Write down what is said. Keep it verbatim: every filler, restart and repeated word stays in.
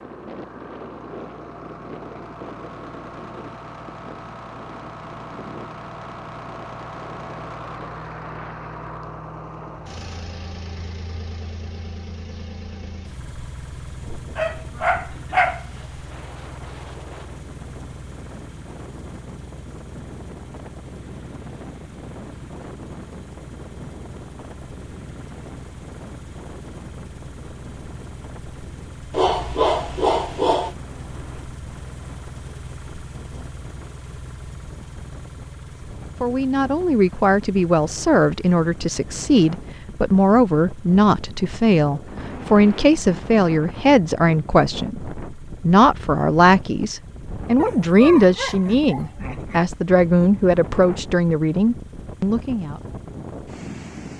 For we not only require to be well served in order to succeed, but moreover not to fail. For in case of failure, heads are in question, not for our lackeys. "And what dream does she mean?" asked the dragoon who had approached during the reading, looking out.